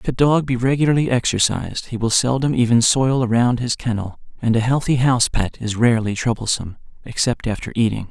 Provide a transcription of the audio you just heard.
If a dog be regularly exercised, he will seldom even soil around his kennel, and a healthy house pet is rarely troublesome, except after eating.